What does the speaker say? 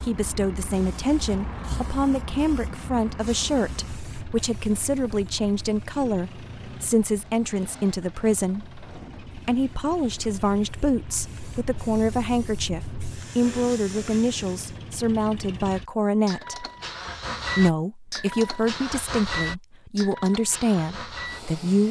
He bestowed the same attention upon the cambric front of a shirt, which had considerably changed in color since his entrance into the prison, and he polished his varnished boots with the corner of a handkerchief embroidered with initials surmounted by a coronet. No, if you've heard me distinctly, you will understand that you